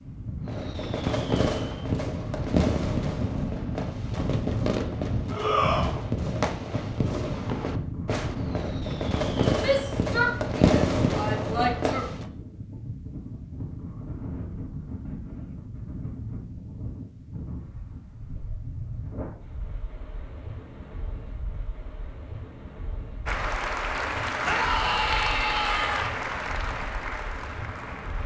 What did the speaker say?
(no speech)